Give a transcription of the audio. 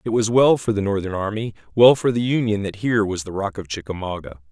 It was well for the Northern Army, well for the Union that here was the Rock of Chickamauga.